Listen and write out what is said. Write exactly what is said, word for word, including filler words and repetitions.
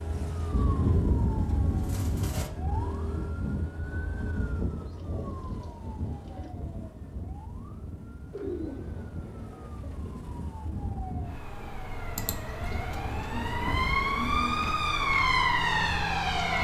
(no speech)